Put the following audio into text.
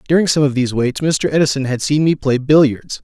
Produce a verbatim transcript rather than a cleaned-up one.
During some of these waits, Mister Edison had seen me play billiards.